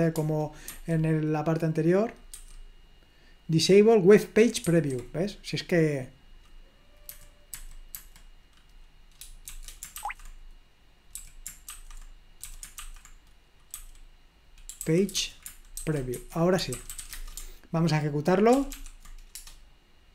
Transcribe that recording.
como en la parte anterior. Disable Web Page Preview, ¿ves? Si es que... Page Preview. Ahora sí. Vamos a ejecutarlo.